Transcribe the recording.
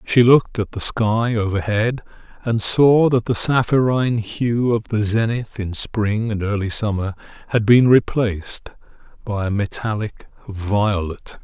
She looked at the sky overhead and saw that the sapphirine hue of the zenith in spring and early summer had been replaced by a metallic violet